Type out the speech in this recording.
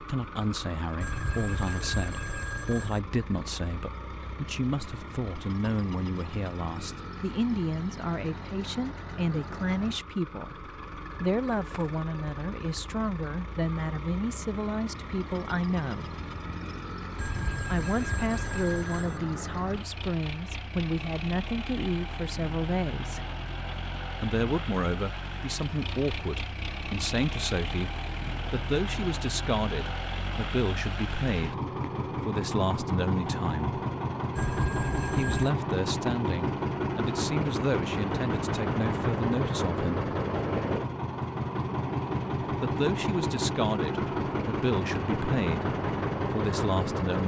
I cannot unsay, Harry, all that I have said, all that I did not say, but which you must have thought in knowing when you were here last. The Indians are a patient and a clannish people. Their love for one another is stronger than that of any civilized people I know. I once passed through one of these hard springs when we had nothing to eat for several days. And there would, moreover, be something awkward in saying to Sophie that though she was discarded, her bill should be paid for this last and only time. He was left there standing, and it seemed as though she intended to take no further notice of him. That though she was discarded, her bill should be paid for this last and only